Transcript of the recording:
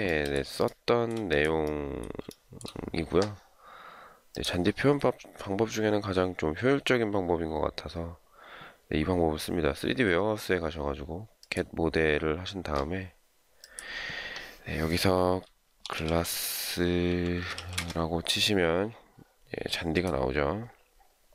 썼던 내용이고요. 잔디 표현 방법 중에는 가장 좀 효율적인 방법인 것 같아서 이 방법을 씁니다. 3D 웨어하우스에 가셔가지고 겟 모델을 하신 다음에 여기서 글라스라고 치시면 잔디가 나오죠.